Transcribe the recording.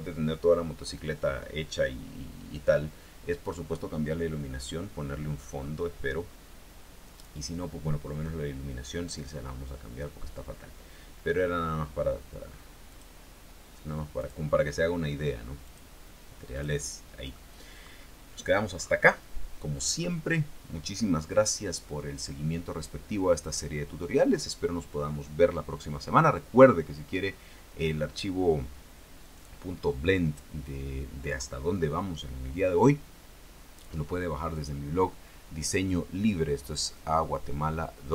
de tener toda la motocicleta hecha y tal, es por supuesto cambiar la iluminación, ponerle un fondo, espero. Y si no, pues bueno, por lo menos la iluminación sí se la vamos a cambiar porque está fatal. Pero era nada más para que se haga una idea, ¿no? Materiales ahí. Nos quedamos hasta acá. Como siempre, muchísimas gracias por el seguimiento respectivo a esta serie de tutoriales. Espero nos podamos ver la próxima semana. Recuerde que si quiere el archivo .blend de hasta dónde vamos en el día de hoy, lo puede bajar desde mi blog Diseño Libre. Esto es a Guatemala